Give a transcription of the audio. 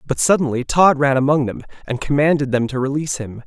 But suddenly Todd ran among them and commanded them to release him.